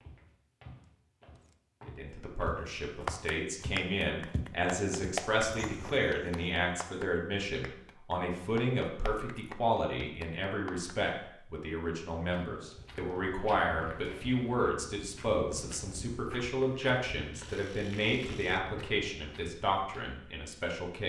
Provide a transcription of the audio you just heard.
into the partnership of states came in, as is expressly declared in the acts for their admission, on a footing of perfect equality in every respect with the original members. It will require but few words to dispose of some superficial objections that have been made to the application of this doctrine in a special case.